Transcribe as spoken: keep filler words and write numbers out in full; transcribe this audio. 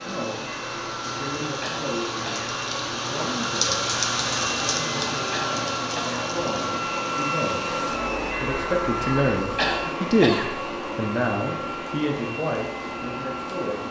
No, give me a code. What? He was, but expected to marry. He did, and now he and his wife live next door.